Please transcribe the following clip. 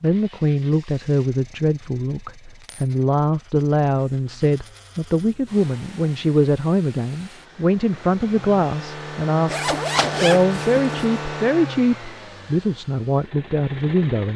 Then the queen looked at her with a dreadful look, and laughed aloud and said that the wicked woman, when she was at home again, went in front of the glass and asked, "Well, very cheap, very cheap." Little Snow White looked out of the window and